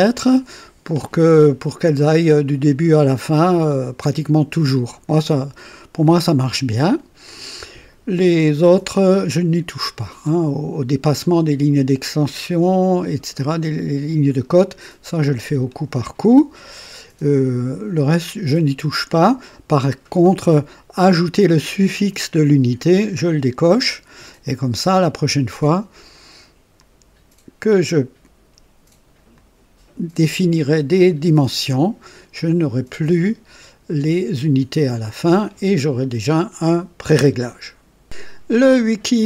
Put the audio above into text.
pour qu'elles aillent du début à la fin pratiquement toujours. Pour moi, ça marche bien. Les autres, je n'y touche pas. Au dépassement des lignes d'extension, etc., des lignes de cote, ça je le fais au coup par coup. Le reste, je n'y touche pas. Par contre, ajouter le suffixe de l'unité, je le décoche. Et comme ça, la prochaine fois que je définirai des dimensions, je n'aurai plus les unités à la fin et j'aurai déjà un pré-réglage. Le wiki